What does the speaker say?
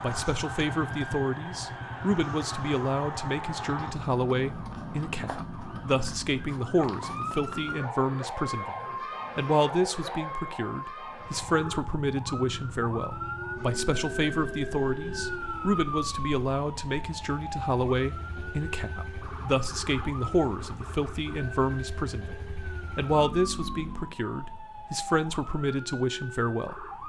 By special favor of the authorities, Reuben was to be allowed to make his journey to Holloway in a cab, thus escaping the horrors of the filthy and verminous prison van. And while this was being procured, his friends were permitted to wish him farewell. By special favor of the authorities, Reuben was to be allowed to make his journey to Holloway in a cab, thus escaping the horrors of the filthy and verminous prison van. And while this was being procured, his friends were permitted to wish him farewell.